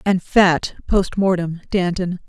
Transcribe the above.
and fat post-mortem, Danton.